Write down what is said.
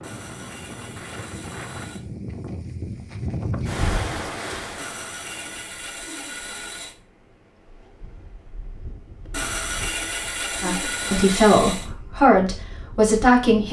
He fell. Horde was attacking